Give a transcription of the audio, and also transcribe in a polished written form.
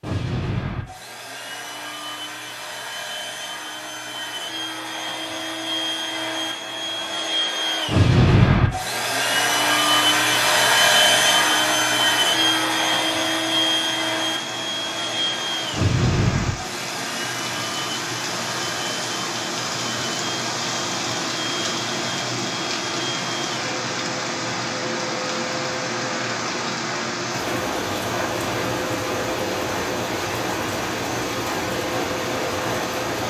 (no speech)